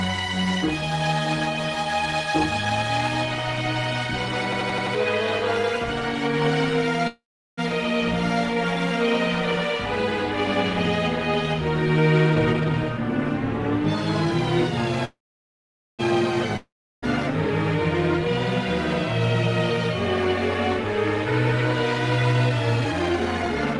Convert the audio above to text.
(no speech)